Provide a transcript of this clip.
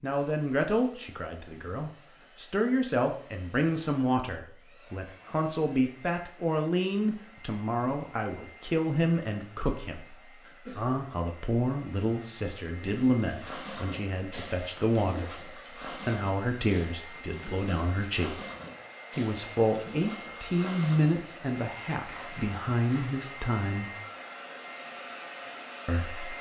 "Now then, Gretel," she cried to the girl, "stir yourself and bring some water. Let Hansel be fat or lean, to morrow I will kill him and cook him." Ah, how the poor little sister did lament when she had to fetch the water, and how her tears did flow down her cheek. He was full 18 minutes and a half behind his time.